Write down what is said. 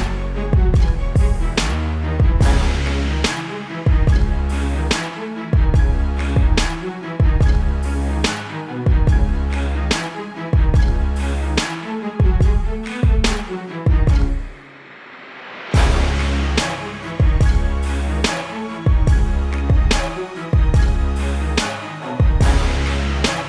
(no speech)